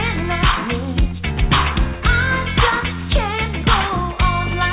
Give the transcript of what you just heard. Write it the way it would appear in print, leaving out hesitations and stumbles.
(no speech)